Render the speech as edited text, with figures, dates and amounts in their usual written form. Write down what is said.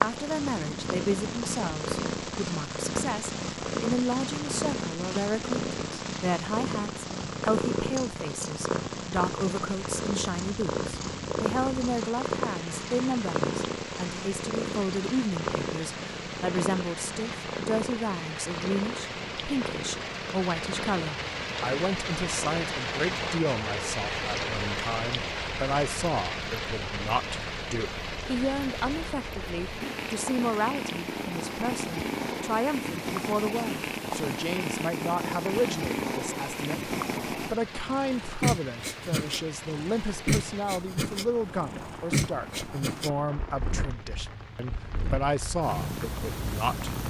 After their marriage, they busied themselves, with marked success, in enlarging the circle of their acquaintance. They had high hats, healthy pale faces, dark overcoats, and shiny boots. They held in their gloved hands thin umbrellas and hastily folded evening papers that resembled stiff, dirty rags of greenish, pinkish, or whitish color. I went into science a great deal myself at one time, but I saw it would not do. He yearned unaffectedly to see morality in his person triumphant before the world. Sir James might not have originated this estimate, but a kind providence furnishes the limpest personality with a little gum or starch in the form of tradition. But I saw it would not